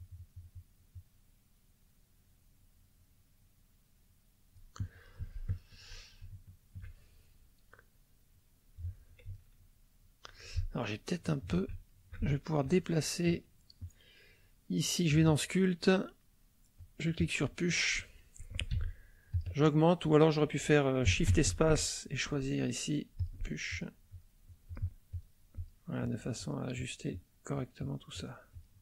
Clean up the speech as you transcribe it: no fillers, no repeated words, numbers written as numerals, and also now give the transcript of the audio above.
Alors j'ai peut-être un peu, je vais pouvoir déplacer, ici je vais dans Sculpt, je clique sur Push, j'augmente, ou alors j'aurais pu faire Shift Espace et choisir ici Push, voilà, de façon à ajuster correctement tout ça.